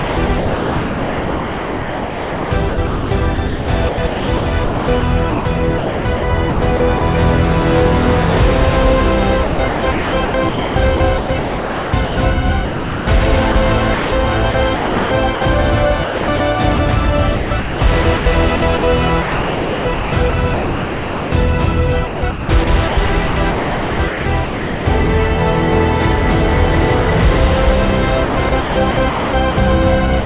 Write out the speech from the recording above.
(no speech)